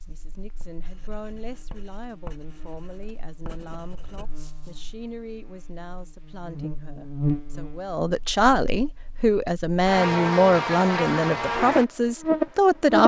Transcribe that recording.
Mrs. Nixon had grown less reliable than formerly as an alarm clock. Machinery was now supplanting her, so well that Charlie, who as a man knew more of London than of the provinces, thought that